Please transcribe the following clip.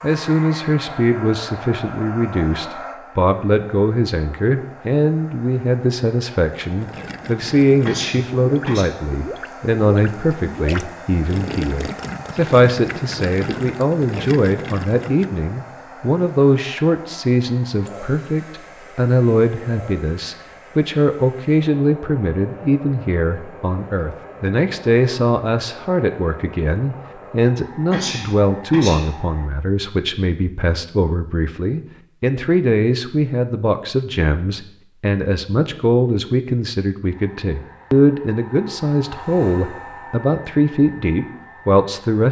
As soon as her speed was sufficiently reduced, Bob let go his anchor, and we had the satisfaction of seeing that she floated lightly and on a perfectly even keel. Suffice it to say that we all enjoyed on that evening one of those short seasons of perfect, unalloyed happiness which are occasionally permitted even here on earth. The next day saw us hard at work again, and not to dwell too long upon matters which may be passed over briefly, in 3 days we had the box of gems, and as much gold as we considered we could take, in a good-sized hole about 3 feet deep, whilst the rest